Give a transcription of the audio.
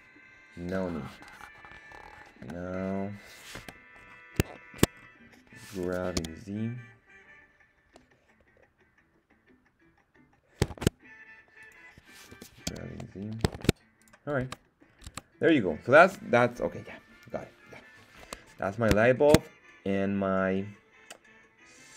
Não. Gravenzinho. All right, there you go. So that's okay. Yeah, got it. Yeah. That's my light bulb and my